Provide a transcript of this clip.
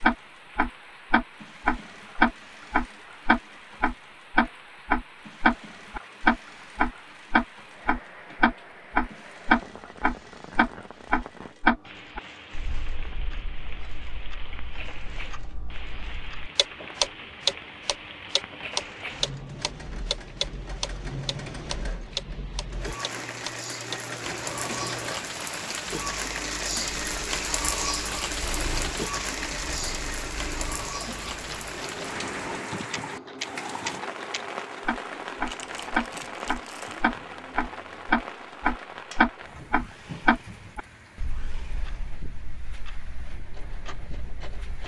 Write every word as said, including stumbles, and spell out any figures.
(no speech)